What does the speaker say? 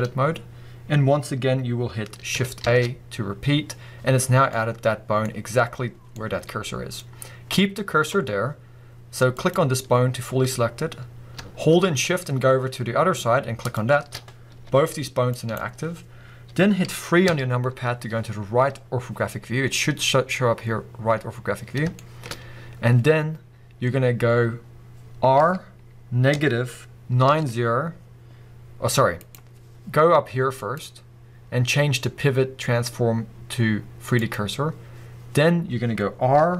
edit mode. And once again, you will hit Shift A to repeat, and it's now added that bone exactly where that cursor is. Keep the cursor there. So click on this bone to fully select it. Hold in Shift and go over to the other side and click on that. Both these bones are now active. Then hit 3 on your number pad to go into the right orthographic view. It should show up here, right orthographic view. And then you're gonna go R -90, go up here first and change the pivot transform to 3D cursor. Then you're gonna go R